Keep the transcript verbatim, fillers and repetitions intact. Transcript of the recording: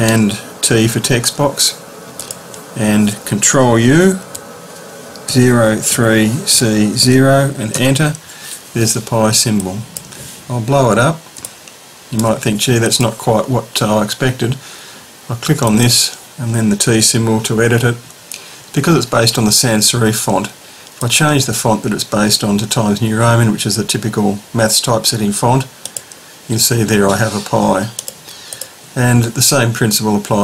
and T for text box, and Control U, zero three C zero, and enter. There's the pi symbol. I'll blow it up. You might think, gee, that's not quite what I expected. I'll click on this and then the T symbol to edit it. Because it's based on the sans serif font, if I change the font that it's based on to Times New Roman, which is the typical maths typesetting font, you'll see there I have a pi. And the same principle applies